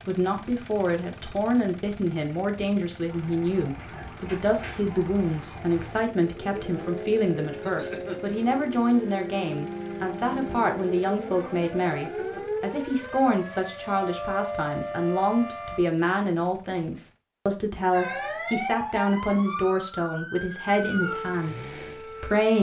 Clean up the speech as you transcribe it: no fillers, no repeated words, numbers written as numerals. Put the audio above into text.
but not before it had torn and bitten him more dangerously than he knew, for the dusk hid the wounds, and excitement kept him from feeling them at first. But he never joined in their games, and sat apart when the young folk made merry, as if he scorned such childish pastimes, and longed to be a man in all things. Was to tell, he sat down upon his doorstone, with his head in his hands, praying